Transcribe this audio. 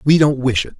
We don't wish it.